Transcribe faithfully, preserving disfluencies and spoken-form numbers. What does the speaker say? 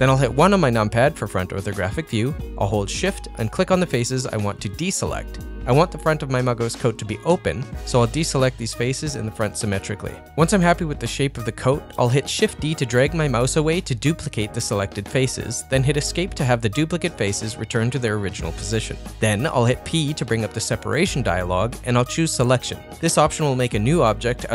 Then I'll hit one on my numpad for front orthographic view, I'll hold shift and click on the faces I want to deselect. I want the front of my Muggos coat to be open, so I'll deselect these faces in the front symmetrically. Once I'm happy with the shape of the coat, I'll hit shift D to drag my mouse away to duplicate the selected faces, then hit escape to have the duplicate faces return to their original position. Then I'll hit P to bring up the separation dialog, and I'll choose selection. This option will make a new object